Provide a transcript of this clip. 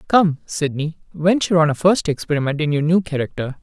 Come, Sydney, venture on a first experiment in your new character.